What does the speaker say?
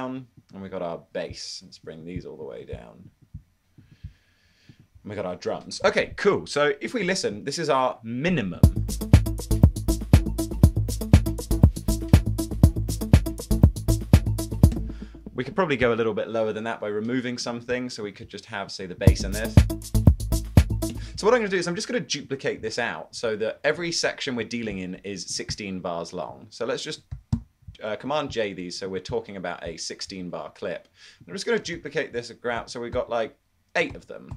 And we got our bass. Let's bring these all the way down. And we got our drums. Okay, cool. So if we listen, this is our minimum. We could probably go a little bit lower than that by removing something. So we could just have, say, the bass in this. So what I'm going to do is I'm just going to duplicate this out so that every section we're dealing in is 16 bars long. So let's just Command J these, so we're talking about a 16-bar clip. I'm just going to duplicate this out so we've got like 8 of them.